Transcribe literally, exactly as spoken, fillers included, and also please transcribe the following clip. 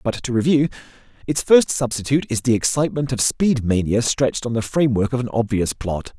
But to review, its first substitute is the excitement of speed mania stretched on the framework of an obvious plot.